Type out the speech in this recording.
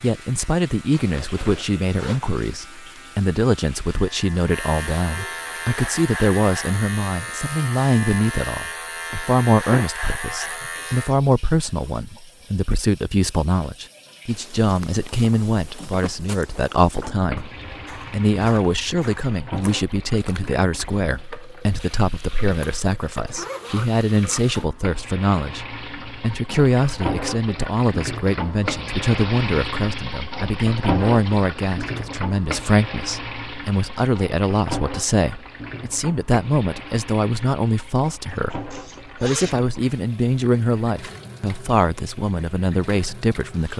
Yet, in spite of the eagerness with which she made her inquiries, and the diligence with which she noted all down, I could see that there was in her mind something lying beneath it all, a far more earnest purpose, and a far more personal one, in the pursuit of useful knowledge. Each jom as it came and went brought us nearer to that awful time, and the hour was surely coming when we should be taken to the outer square, and to the top of the pyramid of sacrifice. She had an insatiable thirst for knowledge, and her curiosity extended to all of those great inventions which are the wonder of Christendom. I began to be more and more aghast at his tremendous frankness, and was utterly at a loss what to say. It seemed at that moment as though I was not only false to her, but as if I was even endangering her life. How far this woman of another race differed from the